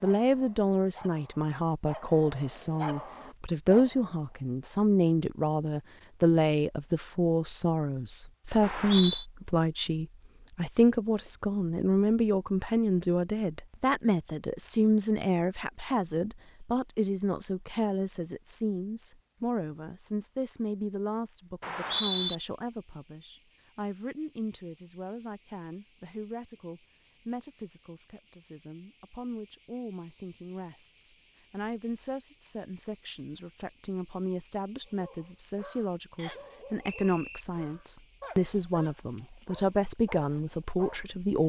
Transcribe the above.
The Lay of the Dolorous Knight my harper called his song, but of those who hearkened, some named it rather the Lay of the 4 Sorrows. "Fair friend," replied she, "I think of what is gone, and remember your companions who are dead." That method assumes an air of haphazard, but it is not so careless as it seems. Moreover, since this may be the last book of the kind I shall ever publish, I have written into it as well as I can the heretical, metaphysical scepticism upon which all my thinking rests, and I have inserted certain sections reflecting upon the established methods of sociological and economic science. This is one of them, that are best begun with a portrait of the